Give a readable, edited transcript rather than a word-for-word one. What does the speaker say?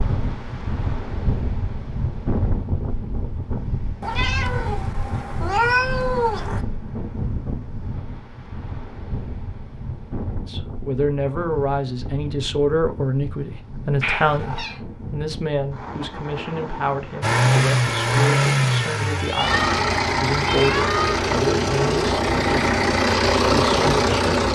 Where there never arises any disorder or iniquity. An Italian, and this man, whose commission empowered him to direct the spiritual concerns of the island, was emboldened by the